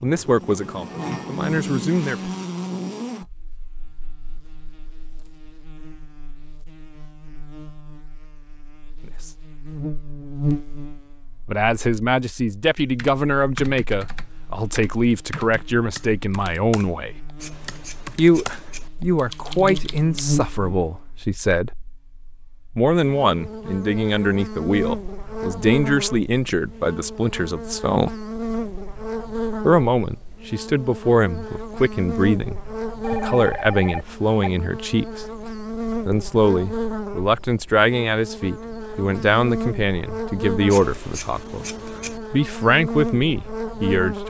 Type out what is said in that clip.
When this work was accomplished, the miners resumed their business. But as His Majesty's Deputy Governor of Jamaica, I'll take leave to correct your mistake in my own way. You are quite insufferable, she said. More than one, in digging underneath the wheel, was dangerously injured by the splinters of the stone. For a moment, she stood before him with quickened breathing, the color ebbing and flowing in her cheeks. Then slowly, reluctance dragging at his feet, he went down the companion to give the order for the cockboat. "Be frank with me," he urged